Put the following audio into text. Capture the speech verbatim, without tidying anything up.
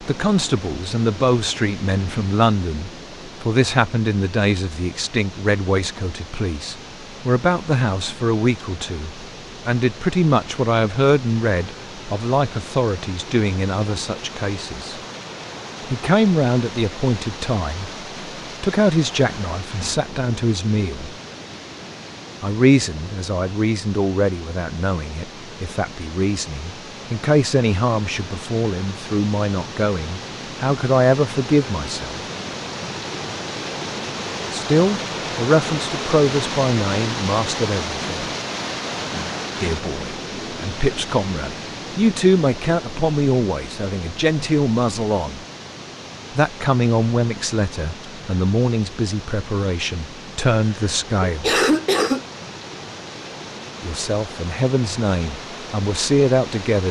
The constables and the Bow Street men from London, for this happened in the days of the extinct red waistcoated police, were about the house for a week or two, and did pretty much what I have heard and read of like authorities doing in other such cases. He came round at the appointed time, took out his jackknife and sat down to his meal. I reasoned, as I had reasoned already without knowing it, if that be reasoning, in case any harm should befall him through my not going, how could I ever forgive myself? Still, the reference to Provis by name mastered everything. Dear boy, and Pip's comrade, you two may count upon me always, having a genteel muzzle on. That coming on Wemmick's letter, and the morning's busy preparation, turned the scale. Yourself and heaven's name, and we'll see it out together